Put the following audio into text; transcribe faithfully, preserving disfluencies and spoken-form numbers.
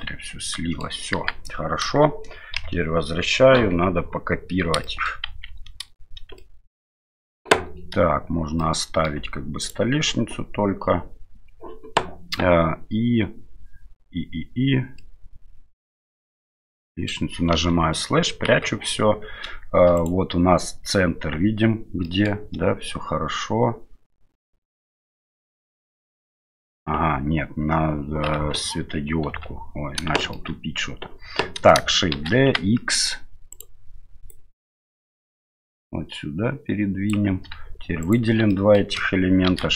Все слилось. Все хорошо. Теперь возвращаю. Надо покопировать их. Так, можно оставить как бы столешницу только. И, и, и, и. Лестницу нажимаю слэш, прячу все. Вот у нас центр, видим где, да, все хорошо. Ага, нет, на светодиодку. Ой, начал тупить что-то. Так, Shift D, X. Вот сюда передвинем. Теперь выделим два этих элемента.